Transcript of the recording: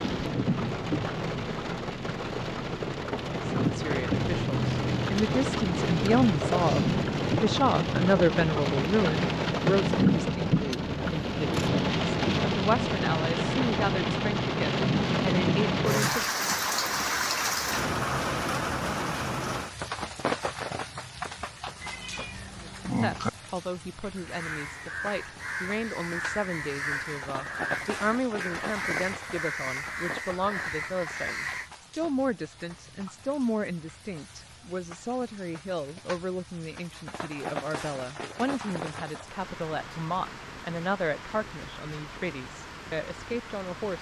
South Syrian officials. In the distance and beyond the Zab, Kashaf, another venerable ruin, rose increasingly into the distance. The Western allies soon gathered strength together, and in 846. Although he put his enemies to flight, he reigned only 7 days in Tirva. The army was encamped against Gibbethon, which belonged to the Philistines. Still more distant, and still more indistinct, was a solitary hill overlooking the ancient city of Arbela. One kingdom had its capital at Hamath, and another at Carchemish on the Euphrates. Escaped on a horse